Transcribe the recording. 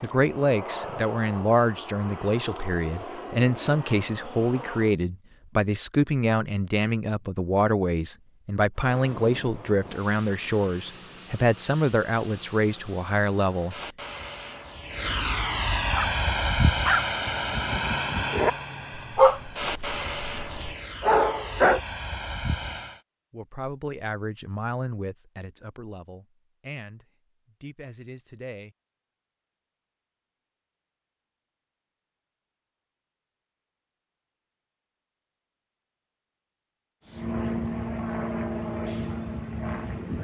The Great Lakes that were enlarged during the glacial period, and in some cases wholly created by the scooping out and damming up of the waterways and by piling glacial drift around their shores, have had some of their outlets raised to a higher level. Will probably average a mile in width at its upper level, and, deep as it is today,